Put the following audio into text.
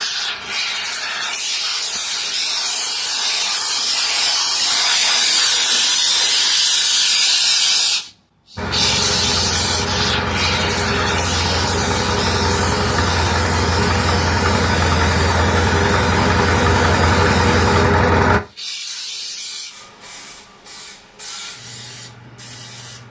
(no speech)